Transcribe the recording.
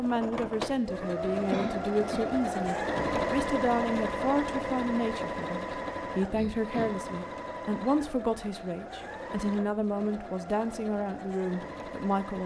a man would have resented her being able to do it so easily. Mr. Darling had far too fine a nature for that. He thanked her carelessly, and once forgot his rage, and in another moment was dancing around the room that Michael